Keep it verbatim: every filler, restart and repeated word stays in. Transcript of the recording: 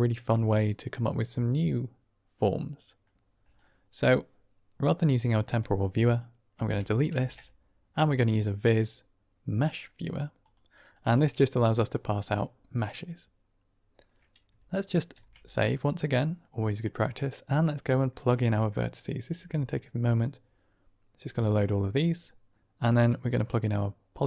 really fun way to come up with some new forms. So rather than using our temporal viewer, I'm going to delete this, and we're going to use a viz mesh viewer. And this just allows us to pass out meshes. Let's just save once again, always good practice, and let's go and plug in our vertices. This is going to take a moment. It's just going to load all of these, and then we're going to plug in our